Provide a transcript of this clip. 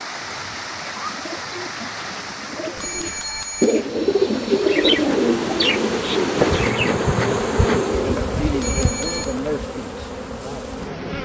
Feeling even the most peace.